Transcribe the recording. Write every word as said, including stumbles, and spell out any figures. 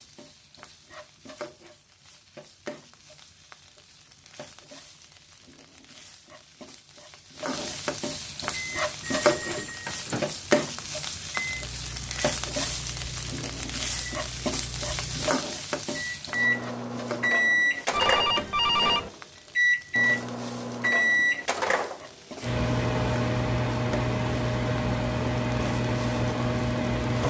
(no speech)